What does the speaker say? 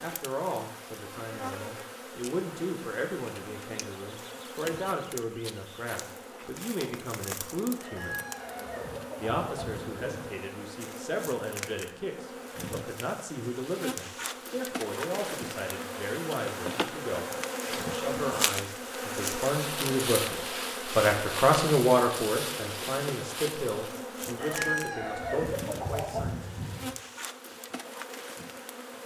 After all, said the kind animal, it wouldn't do for everyone to be a kangaroo, for I doubt if there would be enough grass, but you may become an improved human. The officers who hesitated received several energetic kicks, but could not see who delivered them. Therefore, they also decided very wisely to go, and shut their eyes as they plunged through the bushes. But after crossing a watercourse and climbing a steep hill, they whispered that they must both be quite silent.